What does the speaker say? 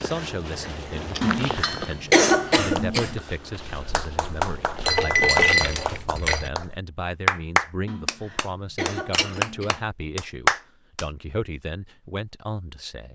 Sancho listened to him with the deepest attention, and endeavored to fix his counsels in his memory, like one who meant to follow them and by their means bring the full promise of his government to a happy issue. Don Quixote then went on to say,